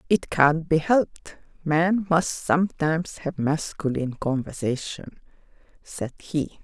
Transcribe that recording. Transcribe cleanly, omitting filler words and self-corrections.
It can't be helped. Man must sometimes have masculine conversation, said he.